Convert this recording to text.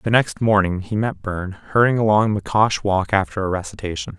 The next morning, he met Byrne, hurrying along McCosh Walk after a recitation.